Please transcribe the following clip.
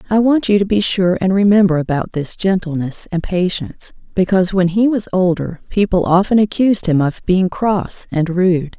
I want you to be sure and remember about this gentleness and patience, because when he was older, people often accused him of being cross and rude.